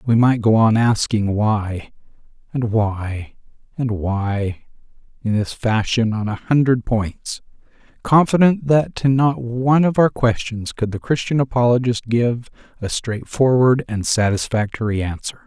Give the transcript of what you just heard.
We might go on asking why, and why, and why, in this fashion on 100 points, confident that to not one of our questions could the Christian apologist give a straightforward and satisfactory answer.